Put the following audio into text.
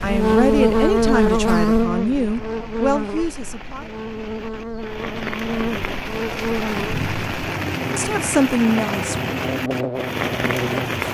I am ready at any time to try it upon you. Well, Hughes has supplied. Let's have something nice.